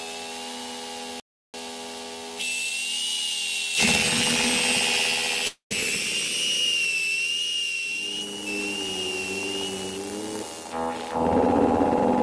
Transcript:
(no speech)